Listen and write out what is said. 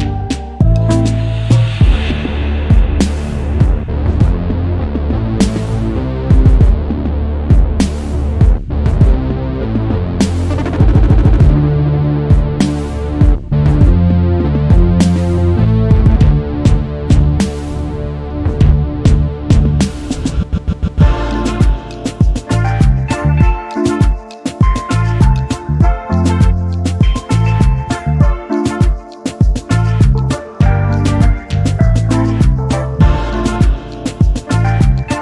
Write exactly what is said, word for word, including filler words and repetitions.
(no speech)